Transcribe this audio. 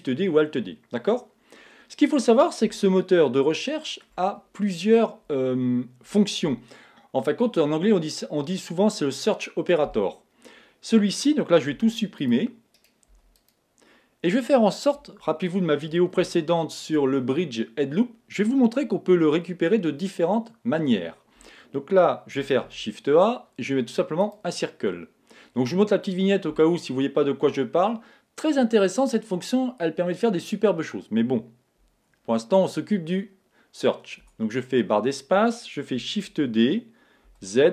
te dit ou elle te dit. D'accord ? Ce qu'il faut savoir, c'est que ce moteur de recherche a plusieurs fonctions. En fait, en anglais, on dit souvent c'est le Search Operator. Celui-ci, donc là, je vais tout supprimer. Et je vais faire en sorte, rappelez-vous de ma vidéo précédente sur le Bridge Head Loop, je vais vous montrer qu'on peut le récupérer de différentes manières. Donc là, je vais faire Shift A, et je vais mettre tout simplement un circle. Donc je vous montre la petite vignette au cas où, si vous ne voyez pas de quoi je parle. Très intéressant, cette fonction, elle permet de faire des superbes choses. Mais bon, pour l'instant, on s'occupe du Search. Donc je fais barre d'espace, je fais Shift D, Z,